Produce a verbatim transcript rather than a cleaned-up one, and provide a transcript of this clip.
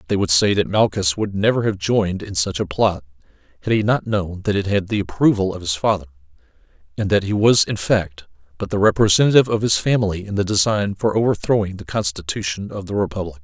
They would say that Malchus would never have joined in such a plot had he not known that it had the approval of his father, and that he was, in fact, but the representative of his family in the design for overthrowing the constitution of the Republic.